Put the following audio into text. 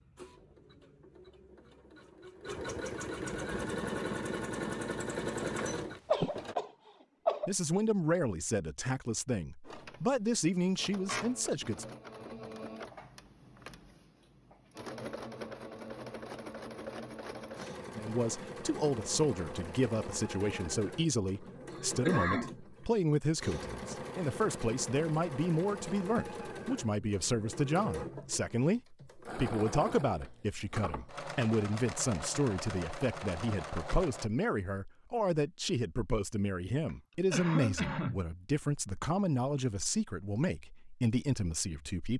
Mrs. Wyndham rarely said a tactless thing, but this evening she was in such good spirits. And was too old a soldier to give up a situation so easily, stood a moment, playing with his coattails. In the first place, there might be more to be learned, which might be of service to John. Secondly, people would talk about it if she cut him, and would invent some story to the effect that he had proposed to marry her, or that she had proposed to marry him. It is amazing what a difference the common knowledge of a secret will make in the intimacy of two people.